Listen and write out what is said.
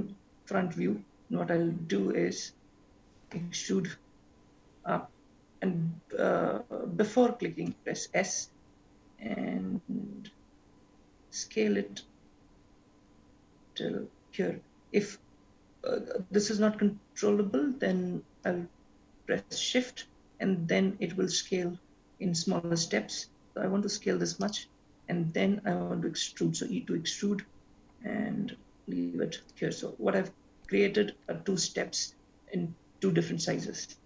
front view. And what I'll do is extrude up, and before clicking, press S and scale it till here. If this is not controllable, then I'll press Shift, and then it will scale in smaller steps. So I want to scale this much, and then I want to extrude. So E to extrude and leave it here. So what I've created are 2 steps in 2 different sizes.